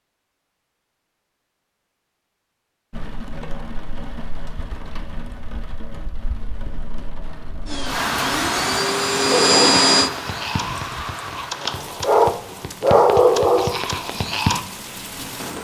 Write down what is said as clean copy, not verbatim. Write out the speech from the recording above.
(no speech)